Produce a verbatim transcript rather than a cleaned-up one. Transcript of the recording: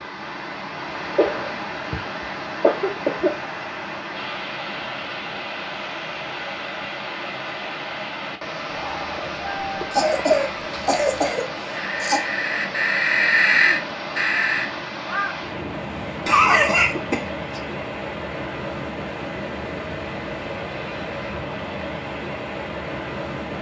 (no speech)